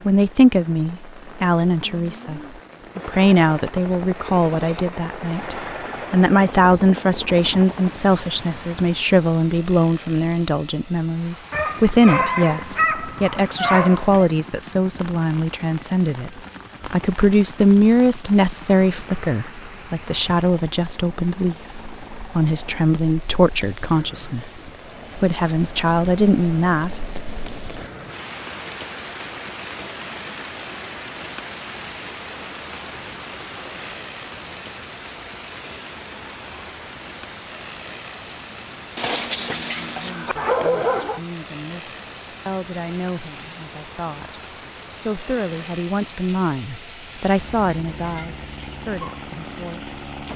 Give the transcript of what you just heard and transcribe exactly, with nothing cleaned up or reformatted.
When they think of me, Alan and Teresa, I pray now that they will recall what I did that night, and that my thousand frustrations and selfishnesses may shrivel and be blown from their indulgent memories. Within it, yes, yet exercising qualities that so sublimely transcended it, I could produce the merest necessary flicker, like the shadow of a just-opened leaf, on his trembling, tortured consciousness. Good heavens, child, I didn't mean that. Well did I know him, as I thought. So thoroughly had he once been mine, that I saw it in his eyes, heard it in his voice.